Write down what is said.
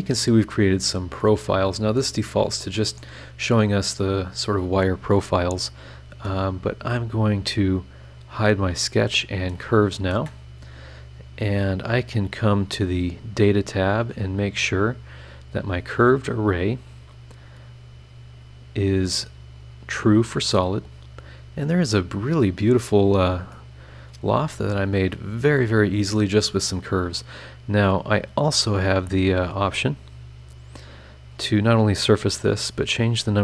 You can see we've created some profiles. Now this defaults to just showing us the sort of wire profiles, but I'm going to hide my sketch and curves now, and I can come to the Data tab and make sure that my curved array is true for solid. And there is a really beautiful loft that I made very easily just with some curves. Now I also have the option to not only surface this but change the number